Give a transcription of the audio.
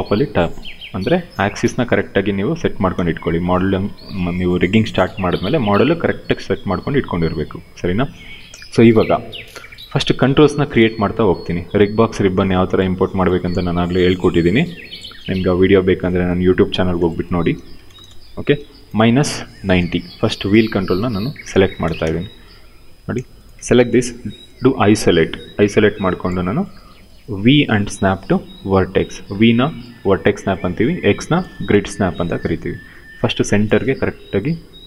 ಟಾಪಲ್ಲಿ tap ಅಂದರೆ ಆ್ಯಕ್ಸಿಸ್ನ ಕರೆಕ್ಟಾಗಿ ನೀವು ಸೆಟ್ ಮಾಡ್ಕೊಂಡು ಇಟ್ಕೊಳ್ಳಿ. ಮಾಡಲ್ ನೀವು ರಿಗ್ಗಿಂಗ್ ಸ್ಟಾರ್ಟ್ ಮಾಡಿದ್ಮೇಲೆ ಮಾಡಲು ಕರೆಕ್ಟಾಗಿ ಸೆಟ್ ಮಾಡ್ಕೊಂಡು ಇಟ್ಕೊಂಡಿರಬೇಕು, ಸರಿನಾ? ಸೊ ಇವಾಗ ಫಸ್ಟ್ ಕಂಟ್ರೋಲ್ಸ್ನ ಕ್ರಿಯೇಟ್ ಮಾಡ್ತಾ ಹೋಗ್ತೀನಿ. ರಿಗ್ ಬಾಕ್ಸ್ ರಿಬ್ಬನ್ ಯಾವ ಥರ ಇಂಪೋರ್ಟ್ ಮಾಡಬೇಕಂತ ನಾನು ಆಗಲೇ ಹೇಳ್ಕೊಟ್ಟಿದ್ದೀನಿ. ನಿಮ್ಗೆ ಆ ವಿಡಿಯೋ ಬೇಕಂದರೆ ನಾನು ಯೂಟ್ಯೂಬ್ ಚಾನಲ್ಗೆ ಹೋಗ್ಬಿಟ್ಟು ನೋಡಿ. ಓಕೆ, -90 ಫಸ್ಟ್ ವೀಲ್ ಕಂಟ್ರೋಲ್ನ ನಾನು ಸೆಲೆಕ್ಟ್ ಮಾಡ್ತಾ ಇದ್ದೀನಿ. ನೋಡಿ, ಸೆಲೆಕ್ಟ್ ದಿಸ್, ಡು ಐಸೊಲೇಟ್ ಮಾಡಿಕೊಂಡು ನಾನು V and snap to vertex. ವಿನ ವರ್ಟೆಕ್ಸ್ ಸ್ನ್ಯಾಪ್ ಅಂತೀವಿ, ಎಕ್ಸ್ನ ಗ್ರಿಡ್ ಸ್ನ್ಯಾಪ್ ಅಂತ ಕರಿತೀವಿ. ಫಸ್ಟ್ ಸೆಂಟರ್ಗೆ ಕರೆಕ್ಟಾಗಿ